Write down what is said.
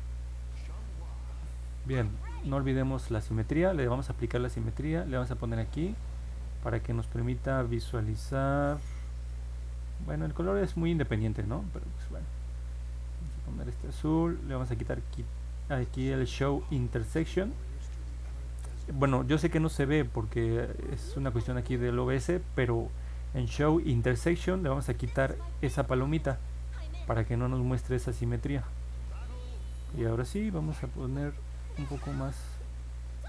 Bien, no olvidemos la simetría. Le vamos a aplicar la simetría. Le vamos a poner aquí para que nos permita visualizar. Bueno, el color es muy independiente, ¿no? Pero pues bueno, vamos a poner este azul. Le vamos a quitar aquí el show intersection. Bueno, yo sé que no se ve porque es una cuestión aquí del OBS, pero en show intersection le vamos a quitar esa palomita para que no nos muestre esa simetría. Y ahora sí, vamos a poner un poco más